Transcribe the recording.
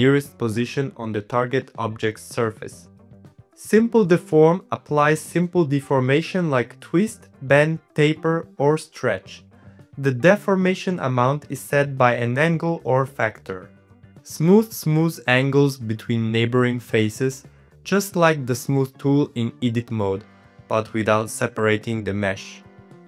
nearest position on the target object's surface. Simple deform applies simple deformation like twist, bend, taper, or stretch. The deformation amount is set by an angle or factor. Smooth angles between neighboring faces, just like the smooth tool in edit mode, but without separating the mesh.